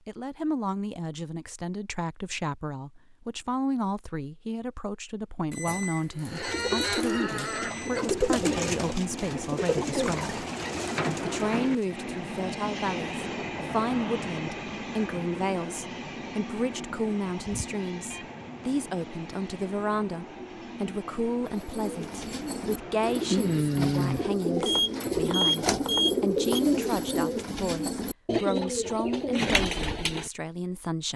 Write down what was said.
It led him along the edge of an extended tract of chaparral, which, following all three, he had approached at a point well known to him, as to the reader, where it was parted by the open space already described. The train moved through fertile valleys, fine woodland, and green vales, and bridged cool mountain streams. These opened onto the veranda, and were cool and pleasant, with gay sheets and white hangings behind, and Jean trudged after the boys, growing strong and rosy in the Australian sunshine.